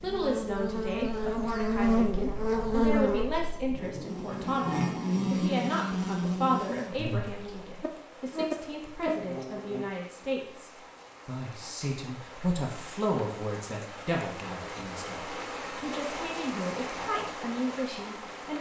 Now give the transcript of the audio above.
Little is known today of Mordecai Lincoln, and there would be less interest in Fort Thomas if he had not become the father of Abraham Lincoln, the 16th President of the United States. By Satan, what a flow of words that devil of a minister! Who just came in here with quite a musician, and